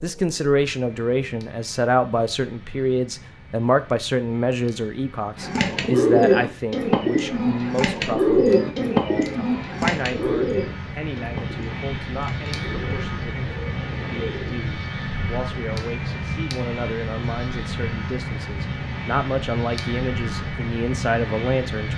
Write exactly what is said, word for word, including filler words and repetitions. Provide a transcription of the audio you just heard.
This consideration of duration as set out by certain periods and marked by certain measures or epochs is that, I think, which most properly we call time. Finite or any magnitude holds not any proportion to infinite, be as d. Whilst we are awake, succeed one another in our minds at certain distances, not much unlike the images in the inside of a lantern